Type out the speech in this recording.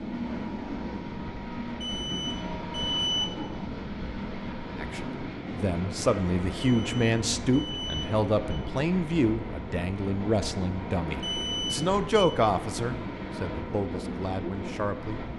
Then, suddenly, the huge man stooped and held up in plain view a dangling wrestling dummy. "It's no joke, officer," said the bogus Gladwin sharply.